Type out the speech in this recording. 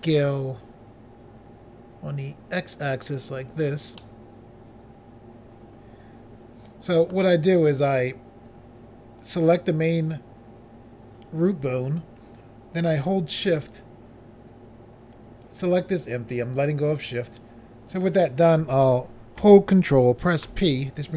scale on the x-axis like this. So what I do is I select the main root bone, then I hold shift, select this empty, I'm letting go of shift. So with that done, I'll hold control, press P, this